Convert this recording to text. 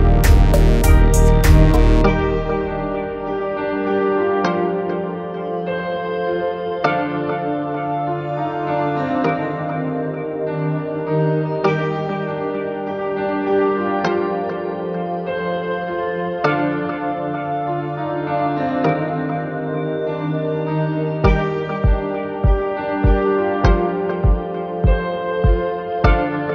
(no speech)